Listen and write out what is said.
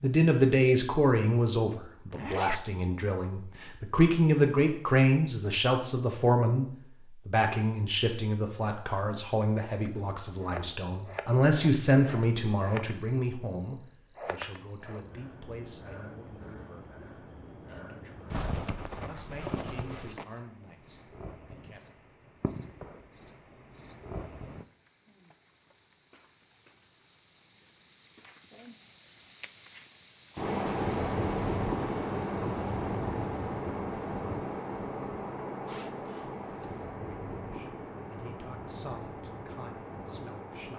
The din of the day's quarrying was over, the blasting and drilling, the creaking of the great cranes, the shouts of the foreman, the backing and shifting of the flat cars hauling the heavy blocks of limestone. Unless you send for me tomorrow to bring me home, I shall go to a deep place I know in the river. Last night he came with his armed knights and kept.